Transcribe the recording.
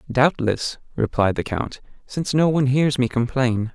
"Doubtless," replied the Count, "since no one hears me complain."